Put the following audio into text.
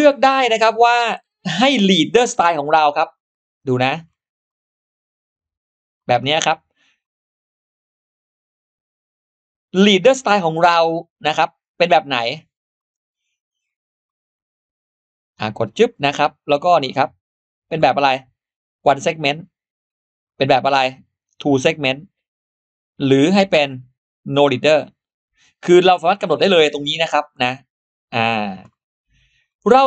เลือกได้นะครับว่าให้ leader style ของเราครับดูนะแบบนี้ครับ leader style ของเรานะครับเป็นแบบไหนกดจึ๊บนะครับแล้วก็นี่ครับเป็นแบบอะไร one segment เป็นแบบอะไร two segment หรือให้เป็น no leader คือเราสามารถกำหนดได้เลยตรงนี้นะครับนะเรา